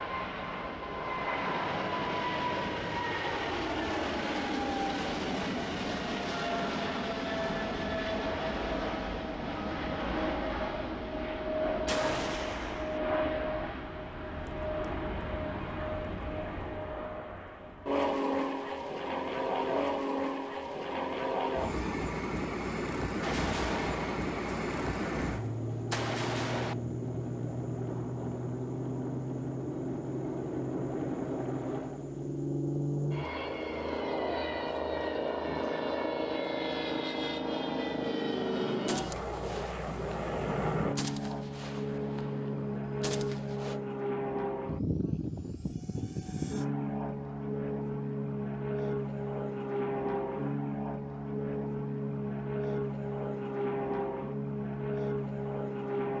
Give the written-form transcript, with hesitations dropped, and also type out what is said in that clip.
(no speech)